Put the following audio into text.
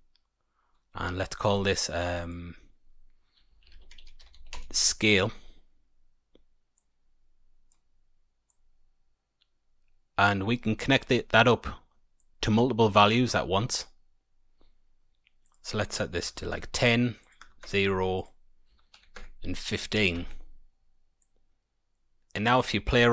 and let's call this scale, and we can connect that up to multiple values at once. So let's set this to like 10, 0 and 15, and now if you play around